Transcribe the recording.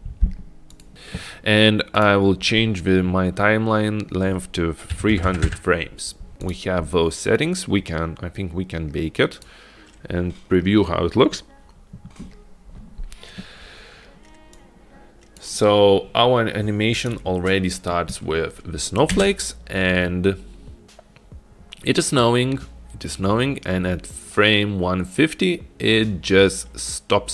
And I will change my timeline length to 300 frames. We have those settings. I think we can bake it and preview how it looks. So our animation already starts with the snowflakes, and it is snowing, and at frame 150 it just stops